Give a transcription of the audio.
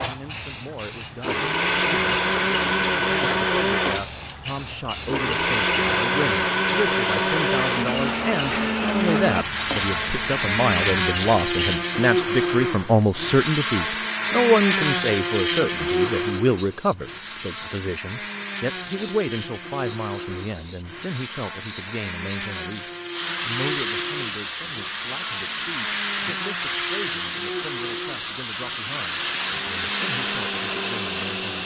An instant more, it was done. Tom shot over the fence and win, lifted by $10,000, and not only that, but he had picked up a mile that had been lost and had snatched victory from almost certain defeat. No one can say for certainty that he will recover such a position, yet he would wait until 5 miles from the end, and then he felt that he could gain and maintain a lead. The motor of the Hummingbird suddenly slackened its speed, it lifted crazy, and the thin little craft began to drop behind. And then he felt that he could gain and maintain a lead.